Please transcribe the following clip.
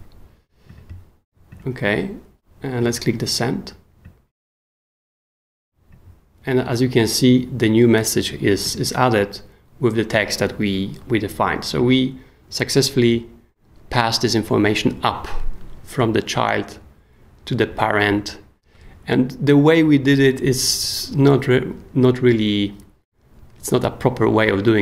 Okay, and let's click the send. And as you can see, the new message is added with the text that we defined. So we successfully passed this information up from the child to the parent. And the way we did it is not really, it's not a proper way of doing